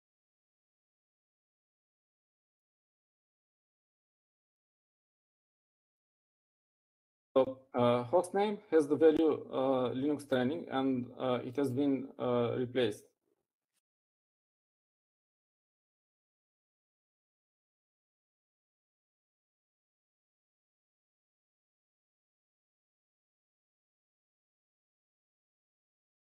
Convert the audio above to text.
So hostname has the value Linux training, and it has been replaced.